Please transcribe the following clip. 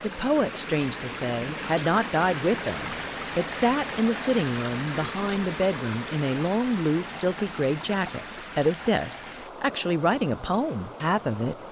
The poet, strange to say, had not died with them, but sat in the sitting room behind the bedroom in a long, loose, silky gray jacket at his desk, actually writing a poem, half of it